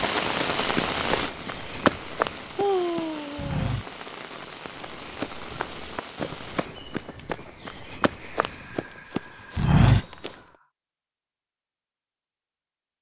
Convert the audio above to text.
(no speech)